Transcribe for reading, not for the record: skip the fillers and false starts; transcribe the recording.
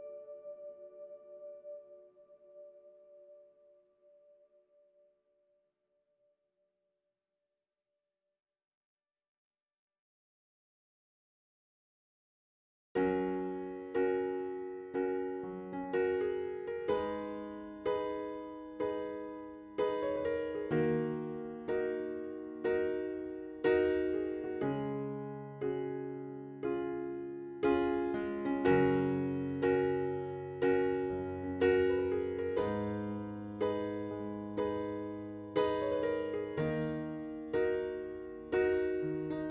(no speech)